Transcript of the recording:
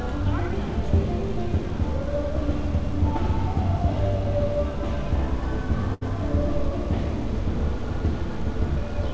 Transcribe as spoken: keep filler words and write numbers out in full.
(no speech)